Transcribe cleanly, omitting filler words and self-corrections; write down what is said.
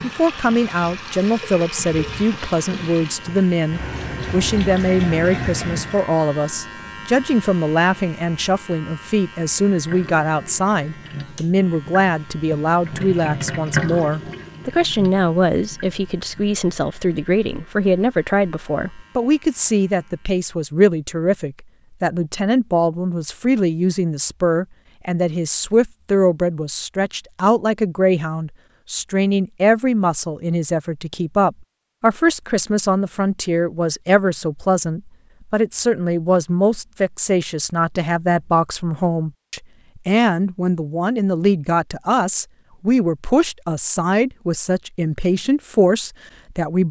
Before coming out, General Phillips said a few pleasant words to the men, wishing them a Merry Christmas for all of us. Judging from the laughing and shuffling of feet as soon as we got outside, the men were glad to be allowed to relax once more. The question now was if he could squeeze himself through the grating, for he had never tried before. But we could see that the pace was really terrific, that Lieutenant Baldwin was freely using the spur, and that his swift thoroughbred was stretched out like a greyhound, straining every muscle in his effort to keep up. Our first Christmas on the frontier was ever so pleasant, but it certainly was most vexatious not to have that box from home. And when the one in the lead got to us, we were pushed aside with such impatient force that we